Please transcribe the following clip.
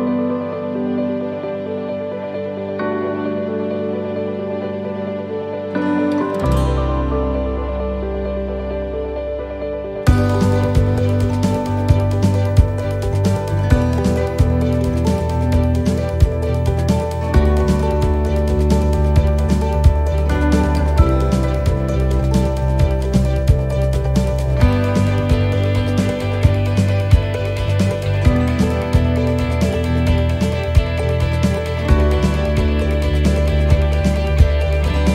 (no speech)